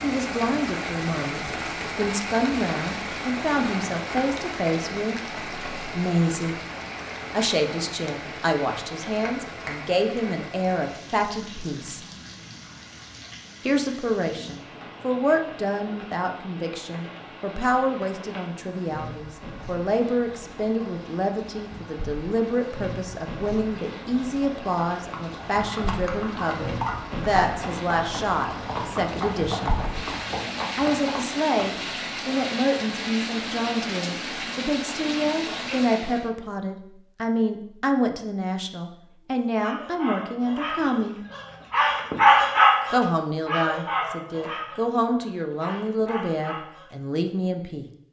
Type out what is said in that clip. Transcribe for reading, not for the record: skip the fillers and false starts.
He was blinded for a moment, then spun round and found himself face to face with Maisie. I shaved his chin, I washed his hands, and gave him an air of fatted peace. Here's the peroration. For work done without conviction, for power wasted on trivialities, for labor expended with levity for the deliberate purpose of winning the easy applause of a fashion-driven public, that's his last shot, 2nd edition. I was at the Slade, then at Merton's in St. Johnswood, the big studio, then I pepper-potted. I went to the National, and now I'm working under Comey. Go home, Neil Guy, said Dick. Go home to your lonely little bed and leave me in peace.